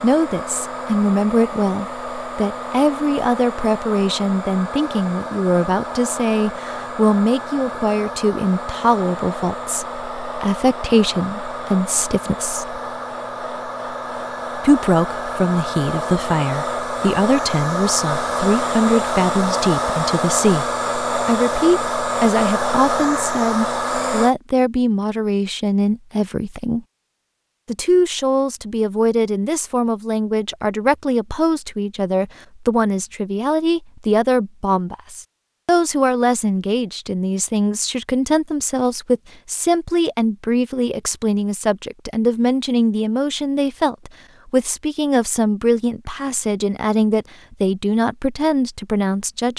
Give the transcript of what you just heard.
Know this, and remember it well, that every other preparation than thinking what you are about to say will make you acquire two intolerable faults: affectation and stiffness. 2 broke from the heat of the fire. The other 10 were sunk 300 fathoms deep into the sea. I repeat, as I have often said, let there be moderation in everything. The 2 shoals to be avoided in this form of language are directly opposed to each other. The one is triviality, the other bombast. Those who are less engaged in these things should content themselves with simply and briefly explaining a subject and of mentioning the emotion they felt, with speaking of some brilliant passage and adding that they do not pretend to pronounce judgment.